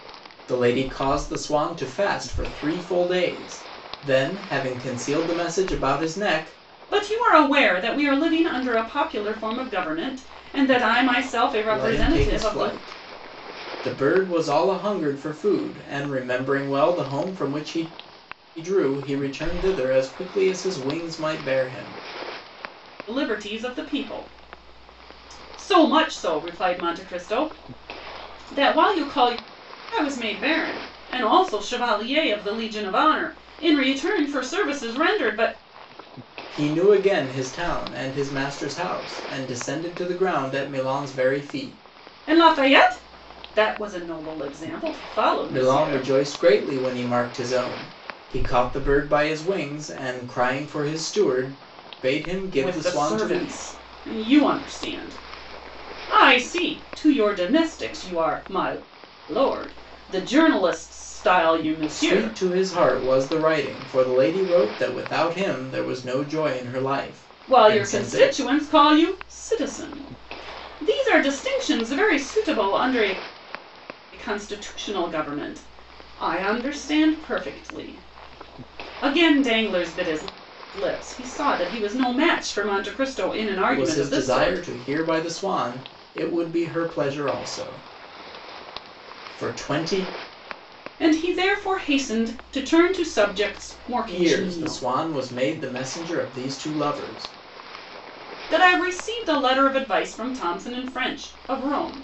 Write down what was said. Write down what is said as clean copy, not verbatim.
The lady caused the swan to fast for 3 full days. Then, having concealed the message about his neck, "But you are aware that we are living under a popular form of government, and that I myself a representative of the bird was all a-hungered for food, and remembering well the home from which he drew, he returned thither as quickly as his wings might bear him. The liberties of the people." "So much so," replied Monte Cristo, "that while you call I was made baron, and also chevalier of the Legion of Honor, in return for services rendered, but—" He knew again his town and his master's house, and descended to the ground at Milon's very feet. "And Lafayette? That was a noble example to follow, monsieur." Milon rejoiced greatly when he marked his own. He caught the bird by his wings, and crying for his steward, bade him give the swan to eat. You understand. I see. To your domestics you are my lord. The journalists style you monsieur. Sweet to his heart was the writing, for the lady wrote that without him there was no joy in her life. While your constituents call you citizen. These are distinctions very suitable under a constitutional government. I understand perfectly. Again Danglars bit his lips. He saw that he was no match for Monte Cristo in an argument of this sort. It was his desire to hear by the swan. It would be her pleasure also. And he therefore hastened to turn to subjects more congenial. The swan was made the messenger of these 2 lovers. That I have received a letter of advice from Thomson and French, of Rome,